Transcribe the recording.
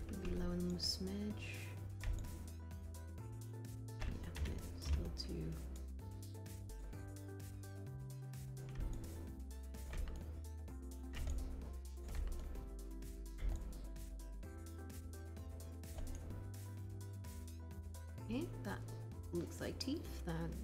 Maybe lower them a smidge. Yeah, it's still too... Okay, that looks like teeth. That